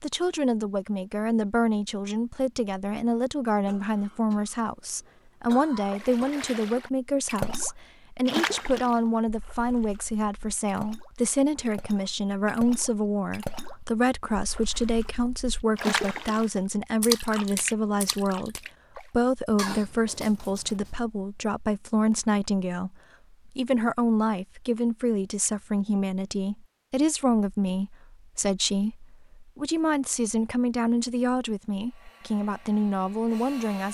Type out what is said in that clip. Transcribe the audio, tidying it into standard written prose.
The children of the wigmaker and the Burney children played together in a little garden behind the former's house, and one day they went into the wigmaker's house, and each put on one of the fine wigs he had for sale. The Sanitary Commission of our own Civil War, the Red Cross, which today counts its workers by thousands in every part of the civilized world, both owed their first impulse to the pebble dropped by Florence Nightingale, even her own life given freely to suffering humanity. "It is wrong of me," said she. "Would you mind, Susan, coming down into the yard with me, thinking about the new novel and wondering as